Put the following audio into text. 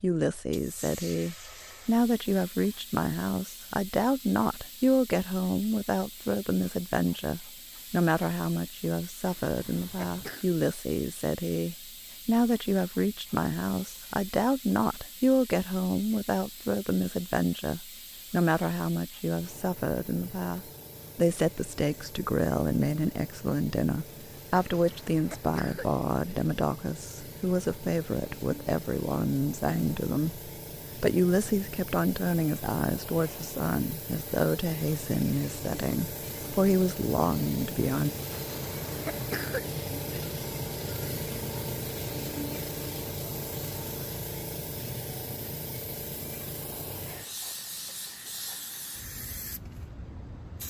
"Ulysses," said he, "now that you have reached my house, I doubt not you will get home without further misadventure, no matter how much you have suffered in the past." "Ulysses," said he, "now that you have reached my house, I doubt not you will get home without further misadventure, no matter how much you have suffered in the past." They set the steaks to grill and made an excellent dinner, after which the inspired bard Demodocus, who was a favorite with everyone, sang to them. But Ulysses kept on turning his eyes towards the sun, as though to hasten his setting, for he was longing to be on.